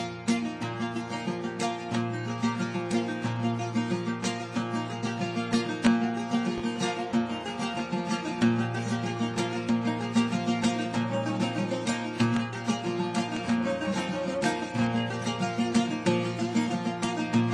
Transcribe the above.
(no speech)